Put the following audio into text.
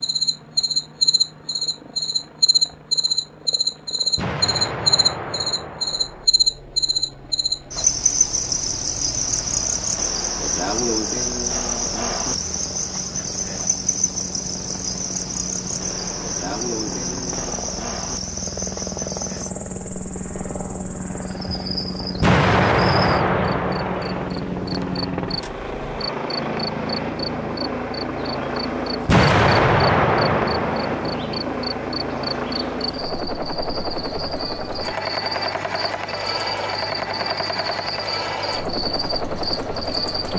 (no speech)